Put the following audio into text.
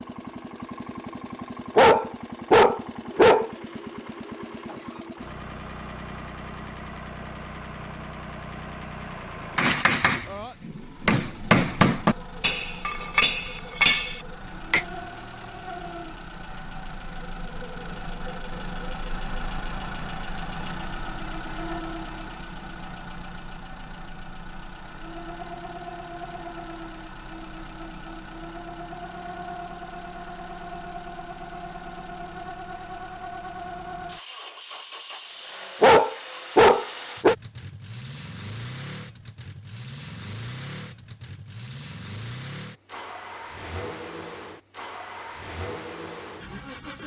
(no speech)